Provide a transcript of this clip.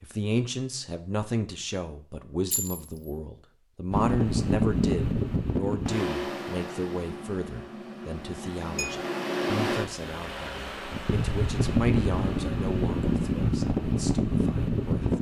If the ancients have nothing to show but wisdom of the world, the moderns never did, nor do, make their way further than to theology, ethos and alchemy, into which its mighty arms are no longer thrust in stupefying breath.